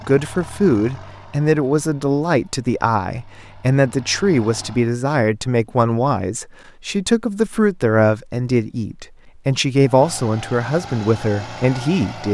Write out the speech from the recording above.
good for food, and that it was a delight to the eye, and that the tree was to be desired to make one wise, she took of the fruit thereof, and did eat. And she gave also unto her husband with her, and he did